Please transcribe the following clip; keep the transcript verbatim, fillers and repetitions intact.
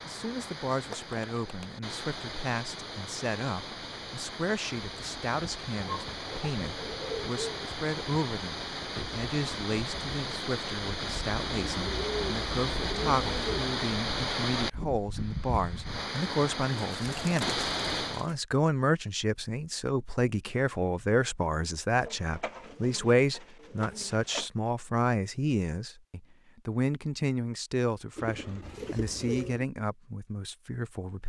As soon as the bars were spread open and the Swifter passed and set up, a square sheet of the stoutest canvas, painted, was spread over them, the edges laced to the Swifter with the stout lacing, and the crowfoot toggled through the intermediate holes in the bars and the corresponding holes in the canvas. Honest-going merchant ships ain't so plaguey careful of their spars as that chap. Leastways, not such small fry as he is. The wind continuing still to freshen, and the sea getting up with most fearful rapidity.